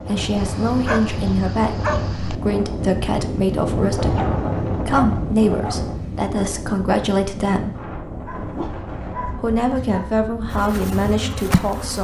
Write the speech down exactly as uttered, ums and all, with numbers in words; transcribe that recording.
and she has no hinge in her back," grinned the cat made of worsted. "Come, neighbors, let us congratulate them." Who never can fathom how he managed to talk so